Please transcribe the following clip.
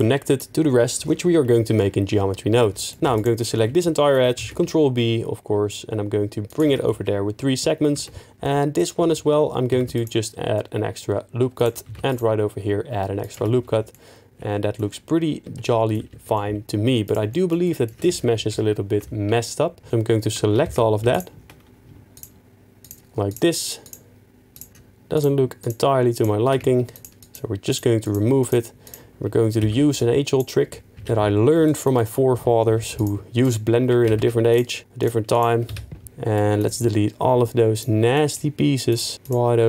connect it to the rest, which we are going to make in Geometry Nodes. Now I'm going to select this entire edge, Control B, of course, and I'm going to bring it over there with 3 segments. And this one as well, I'm going to just add an extra loop cut, and right over here add an extra loop cut. And that looks pretty jolly fine to me, but I do believe that this mesh is a little bit messed up. So I'm going to select all of that like this. Doesn't look entirely to my liking, so we're just going to remove it. We're going to use an age-old trick that I learned from my forefathers who used Blender in a different age, a different time. And let's delete all of those nasty pieces right